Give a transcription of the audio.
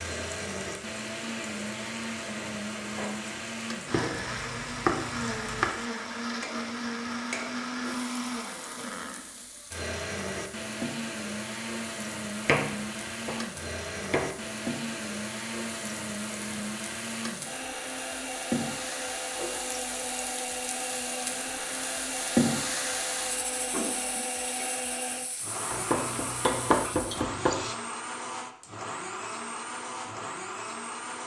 (no speech)